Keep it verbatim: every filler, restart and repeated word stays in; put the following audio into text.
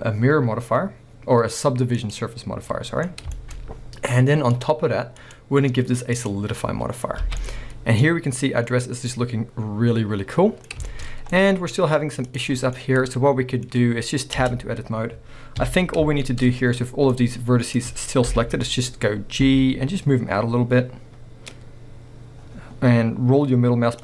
a mirror modifier, or a subdivision surface modifier, sorry. And then on top of that, we're gonna give this a solidify modifier. And here we can see our dress is just looking really, really cool. And we're still having some issues up here. So what we could do is just tab into edit mode. I think all we need to do here is with all of these vertices still selected, is just go G and just move them out a little bit. And roll your middle mouse button